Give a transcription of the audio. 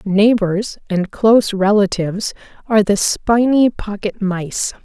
Neighbors and close relatives are the spiny pocket mice.